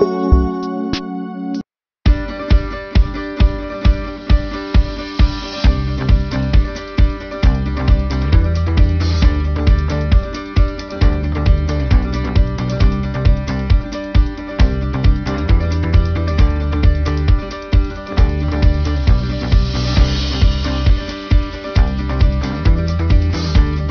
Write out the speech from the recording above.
(no speech)